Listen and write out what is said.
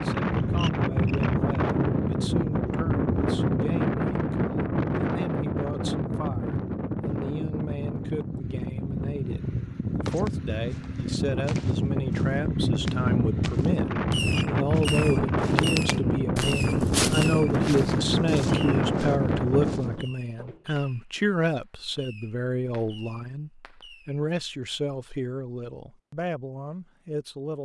Simple combo would soon return with some game he caught, and then he brought some fire, and the young man cooked the game and ate it. The fourth day, he set up as many traps as time would permit, and although he pretends to be a man, I know that he is a snake who has power to look like a man. Cheer up, said the very old lion, and rest yourself here a little. Babylon, it's a little